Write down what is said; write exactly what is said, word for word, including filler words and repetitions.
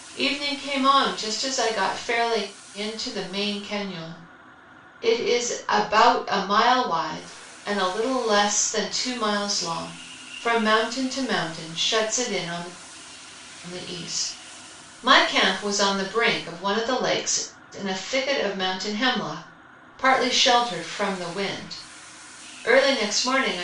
Evening came on just as I got fairly into the main cañon. It is about a mile wide and a little less than two miles long. From mountain to mountain shuts it in on the east. My camp was on the brink of one of the lakes in a thicket of mountain hemlock, partly sheltered from the wind. Early next morning